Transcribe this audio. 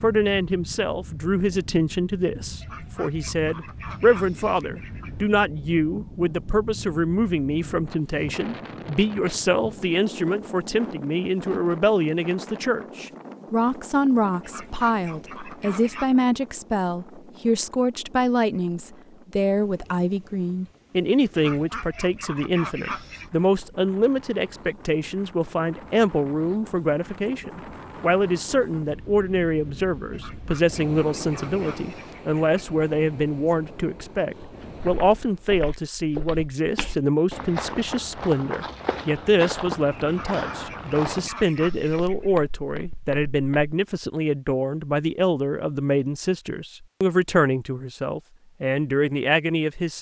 Ferdinand himself drew his attention to this, for he said, "Reverend Father, do not you, with the purpose of removing me from temptation, be yourself the instrument for tempting me into a rebellion against the Church." Rocks on rocks piled, as if by magic spell, here scorched by lightnings, there with ivy green. In anything which partakes of the infinite, the most unlimited expectations will find ample room for gratification. While it is certain that ordinary observers, possessing little sensibility, unless where they have been warned to expect, will often fail to see what exists in the most conspicuous splendor, yet this was left untouched, though suspended in a little oratory that had been magnificently adorned by the elder of the maiden sisters, of returning to herself, and during the agony of his